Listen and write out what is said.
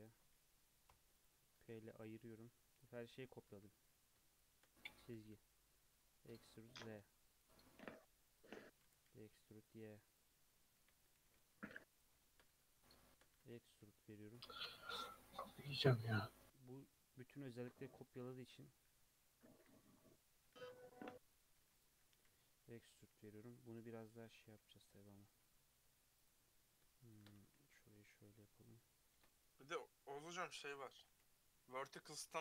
P ile ayırıyorum. Her şeyi kopyaladım. Çizgi. Extrude Z. Extrude Y. Extrude veriyorum. Yiyeceğim ya. Bu bütün özellikleri kopyaladığı için Extrude veriyorum. Bunu biraz daha şey yapacağız tabii ama. Şurayı şöyle yapalım. Bir de Oğuz hocam şey var. Vertical